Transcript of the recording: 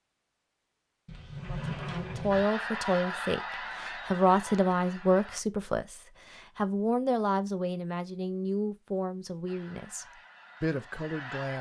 Toil for toil's sake, have wrought to devise work superfluous, have worn their lives away in imagining new forms of weariness. Bit of colored glass.